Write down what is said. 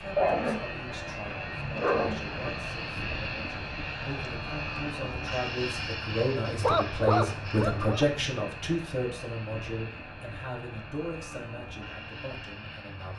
The corona is to be placed with a projection of 2/3 of a module and having a Doric symmetric at the bottom and another